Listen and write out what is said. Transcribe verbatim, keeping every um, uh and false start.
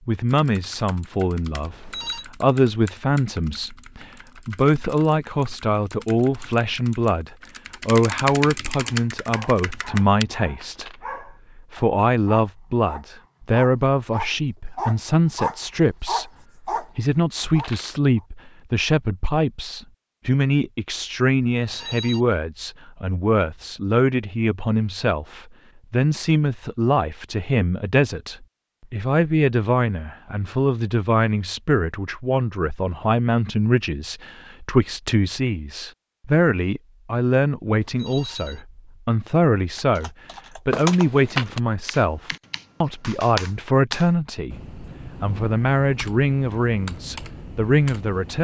With mummies some fall in love, others with phantoms, both alike hostile to all flesh and blood. Oh, how repugnant are both to my taste, for I love blood. There above are sheep and sunset strips. Is it not sweet to sleep? The shepherd pipes. Too many extraneous heavy words and worths loaded he upon himself, then seemeth life to him a desert. If I be a diviner, and full of the divining spirit which wandereth on high mountain ridges, twixt two seas, verily I learn waiting also, and thoroughly so, but only waiting for myself, not be ardent for eternity, and for the marriage ring of rings, the ring of the return.